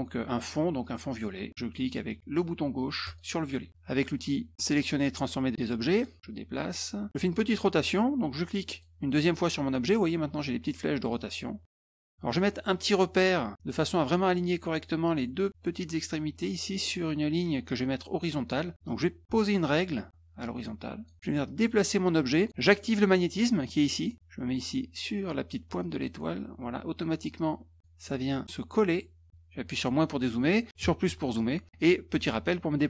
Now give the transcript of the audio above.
Donc un fond violet. Je clique avec le bouton gauche sur le violet. Avec l'outil sélectionner et transformer des objets, je déplace. Je fais une petite rotation, donc je clique une deuxième fois sur mon objet. Vous voyez maintenant j'ai les petites flèches de rotation. Alors je vais mettre un petit repère de façon à vraiment aligner correctement les deux petites extrémités ici sur une ligne que je vais mettre horizontale. Donc je vais poser une règle à l'horizontale. Je vais venir déplacer mon objet. J'active le magnétisme qui est ici. Je me mets ici sur la petite pointe de l'étoile. Voilà, automatiquement ça vient se coller. J'appuie sur moins pour dézoomer, sur plus pour zoomer, et petit rappel pour me déplacer.